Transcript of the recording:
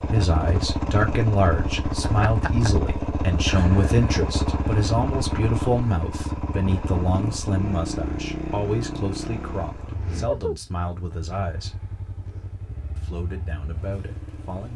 His eyes, dark and large, smiled easily and shone with interest, but his almost beautiful mouth, beneath the long slim mustache, always closely cropped, seldom smiled with his eyes, floated down about it, falling